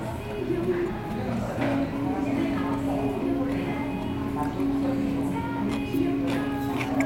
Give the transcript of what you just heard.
(no speech)